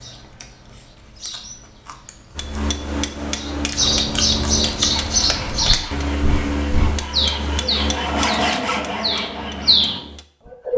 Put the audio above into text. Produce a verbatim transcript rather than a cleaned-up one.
(no speech)